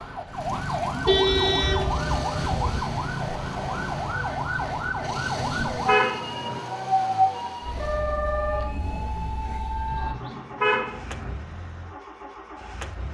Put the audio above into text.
(no speech)